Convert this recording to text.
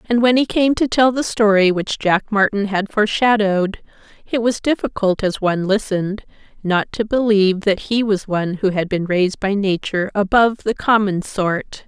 And when he came to tell the story which Jack Martin had foreshadowed, it was difficult, as one listened, not to believe that he was one who had been raised by nature above the common sort.